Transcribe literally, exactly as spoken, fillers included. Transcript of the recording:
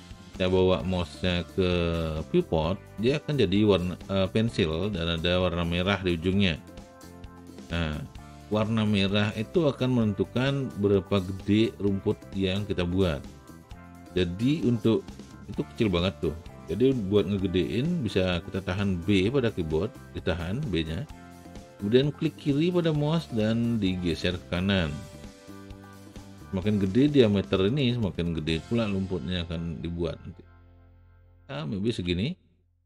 Saya bawa mouse-nya ke viewport, dia akan jadi warna uh, pensil dan ada warna merah di ujungnya. Nah, warna merah itu akan menentukan berapa gede rumput yang kita buat. Jadi untuk itu kecil banget tuh. Jadi buat ngegedein bisa kita tahan B pada keyboard, ditahan B-nya. Kemudian klik kiri pada mouse dan digeser ke kanan. Semakin gede diameter ini, semakin gede pula rumputnya akan dibuat nanti. Nah, maybe segini.